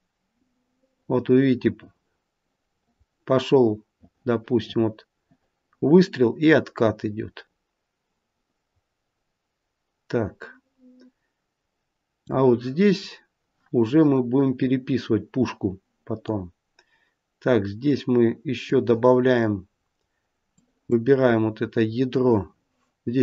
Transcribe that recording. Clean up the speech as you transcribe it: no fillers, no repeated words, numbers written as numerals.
Вот вы видите, пошел, допустим, вот выстрел и откат идет. Так. А вот здесь уже мы будем переписывать пушку потом. Так, здесь мы еще добавляем, выбираем вот это ядро.